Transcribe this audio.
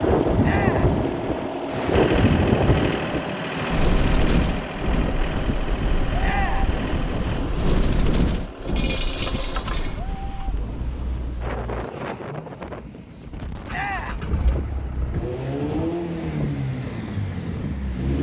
(no speech)